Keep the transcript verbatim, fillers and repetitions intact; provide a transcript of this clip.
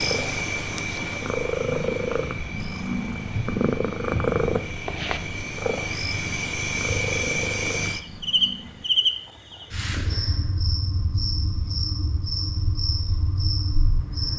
(no speech)